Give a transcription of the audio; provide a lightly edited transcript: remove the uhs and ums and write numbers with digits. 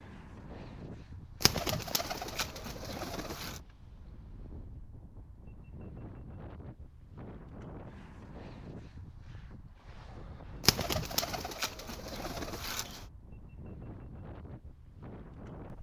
(no speech)